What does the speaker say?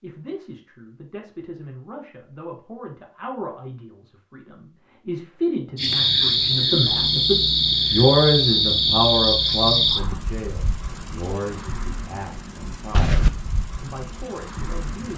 If this is true, the despotism in Russia, though abhorrent to our ideals of freedom, is fitted to the aspiration of the mass of the... Yours is the power of club and jail. Yours is the axe and fire. And by force, we are doomed